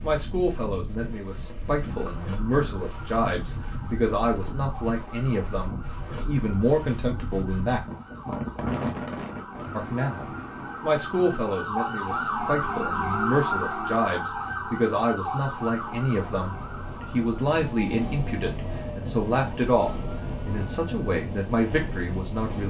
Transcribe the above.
My schoolfellows met me with spiteful and merciless gibes, because I was not like any of them. Even more contemptible than that. Hark now! My schoolfellows met me with spiteful and merciless gibes, because I was not like any of them. He was lively and impudent, and so laughed it off, and in such a way that my victory was not really